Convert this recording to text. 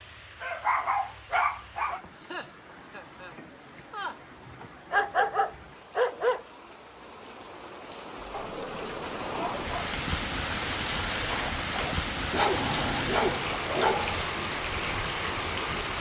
(no speech)